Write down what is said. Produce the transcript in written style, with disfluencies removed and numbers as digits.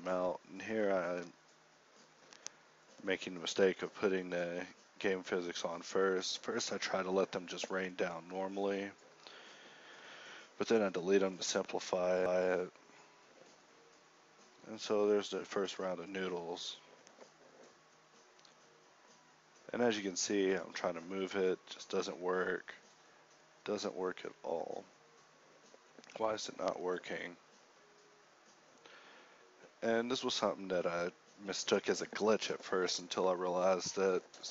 out, and here I'm making the mistake of putting the game physics on first. First I try to let them just rain down normally, but then I delete them to simplify it. And so there's the first round of noodles. And as you can see, I'm trying to move it, just doesn't work. Doesn't work at all. Why is it not working? And this was something that I mistook as a glitch at first until I realized that